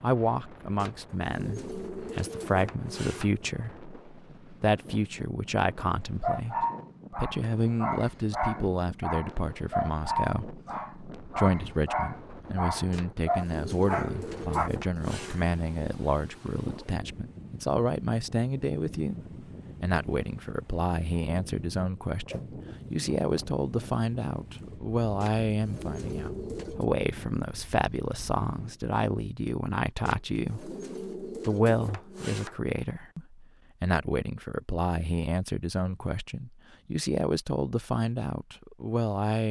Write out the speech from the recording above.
I walk amongst men as the fragments of the future, that future which I contemplate. Petya, having left his people after their departure from Moscow, joined his regiment, and was soon taken as orderly by a general commanding a large guerrilla detachment. "It's all right my staying a day with you?" And not waiting for a reply, he answered his own question. "You see, I was told to find out. Well, I am finding out. Away from those fabulous songs did I lead you when I taught you. The will is a creator." And not waiting for a reply, he answered his own question. "You see, I was told to find out. Well,